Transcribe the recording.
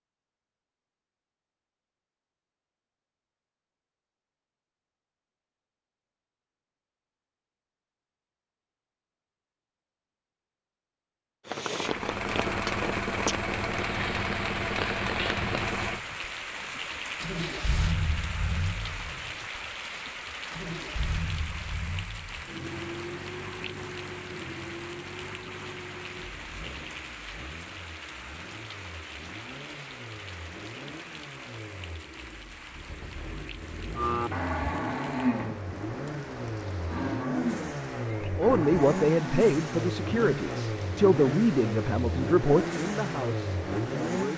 Only what they had paid for the securities, till the reading of Hamilton's report in the House on January